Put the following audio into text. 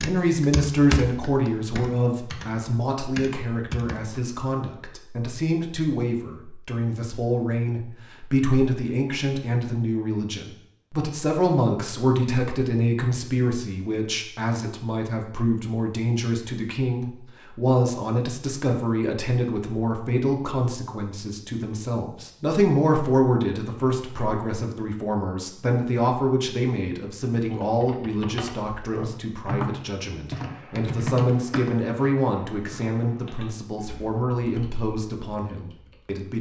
Henry's ministers and courtiers were of as motley a character as his conduct, and seemed to waver, during this whole reign, between the ancient and the new religion. But several monks were detected in a conspiracy which, as it might have proved more dangerous to the king, was on its discovery attended with more fatal consequences to themselves. Nothing more forwarded the first progress of the reformers than the offer which they made of submitting all religious doctrines to private judgment, and the summons given every one to examine the principles formerly imposed upon him.